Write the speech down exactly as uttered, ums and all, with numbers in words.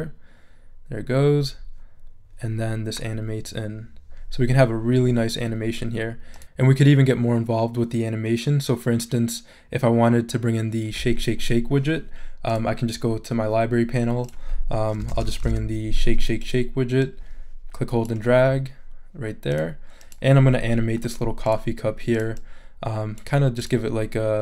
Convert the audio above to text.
There it goes. And then this animates in. So we can have a really nice animation here. And we could even get more involved with the animation. So for instance, if I wanted to bring in the shake, shake, shake widget, um, I can just go to my library panel. Um, I'll just bring in the shake, shake, shake widget, click, hold, and drag right there. And I'm going to animate this little coffee cup here. Um, kind of just give it like a